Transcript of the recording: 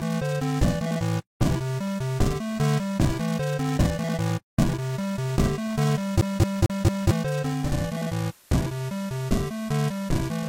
(no speech)